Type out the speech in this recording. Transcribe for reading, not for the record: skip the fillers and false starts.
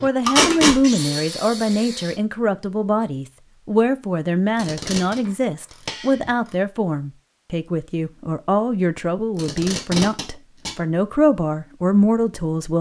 For the heavenly luminaries are by nature incorruptible bodies, wherefore their matter cannot exist without their form. Take with you, or all your trouble will be for naught, for no crowbar or mortal tools will